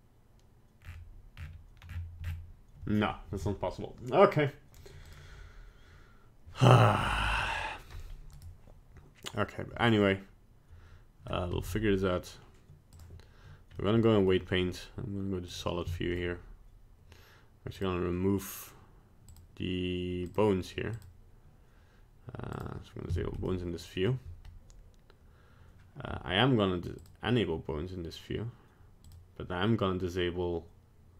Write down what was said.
No, that's not possible. Okay. Okay, but anyway. We'll figure this out. We're gonna go in weight paint. I'm gonna go to solid view here. I'm actually gonna remove the bones here. So I'm gonna disable bones in this view. I am gonna enable bones in this view, but I am gonna disable